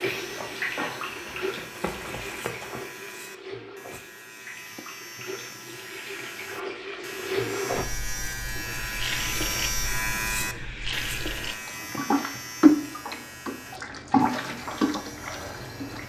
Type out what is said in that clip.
(no speech)